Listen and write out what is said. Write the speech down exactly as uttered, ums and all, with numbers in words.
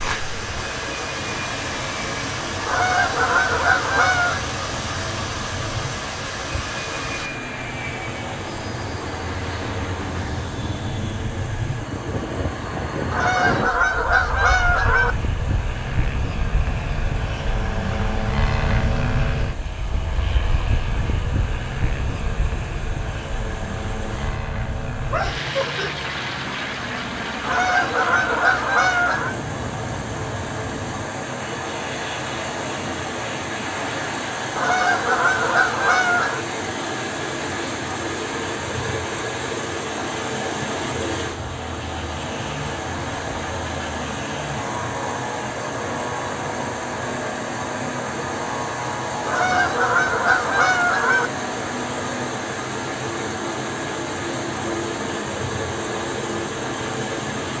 (no speech)